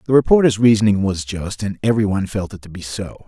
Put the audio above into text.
The reporter's reasoning was just, and everyone felt it to be so.